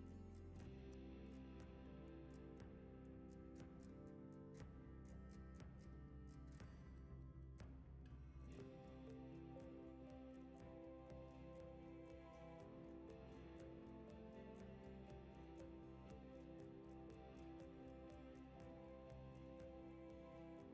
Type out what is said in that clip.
(no speech)